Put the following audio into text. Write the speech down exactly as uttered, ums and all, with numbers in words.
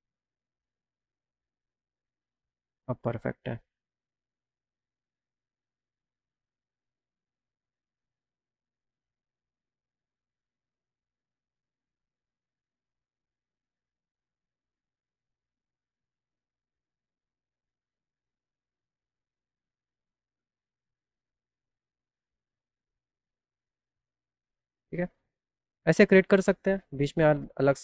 अब परफेक्ट है। ठीक है, ऐसे क्रिएट कर सकते हैं, बीच में अलग